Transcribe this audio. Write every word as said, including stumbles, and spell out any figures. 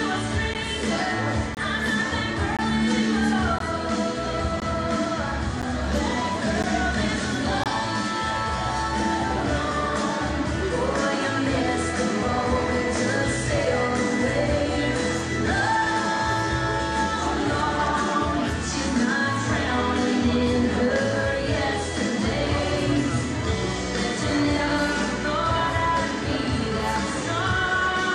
(no speech)